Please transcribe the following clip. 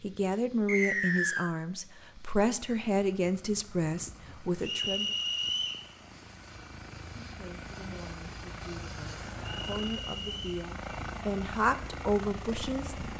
He gathered Maria in his arms, pressed her head against his breast with a trembling prayed for the morning was beautiful, corner of the field, and hopped over bushes